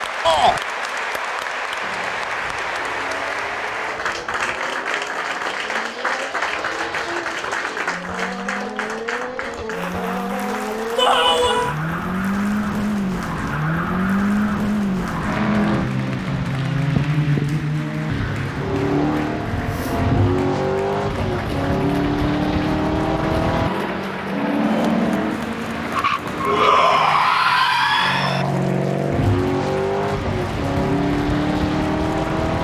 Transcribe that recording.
Oh!